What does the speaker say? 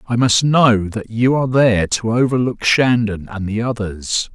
I must know that you are there to overlook Shandon and the others.